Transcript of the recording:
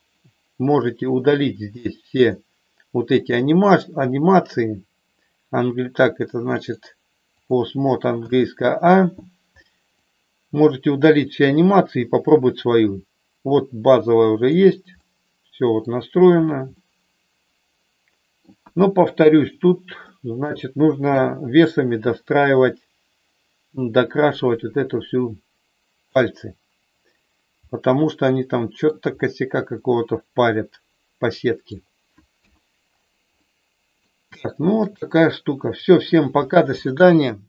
можете удалить здесь все вот эти анимации. Так, это значит постмод английское А. Можете удалить все анимации и попробовать свою. Вот базовая уже есть. Все вот настроено. Но повторюсь, тут значит нужно весами достраивать, докрашивать вот эту всю пальцы. Потому что они там что-то косяка какого-то впарят по сетке. Так, ну вот такая штука. Все, всем пока, до свидания.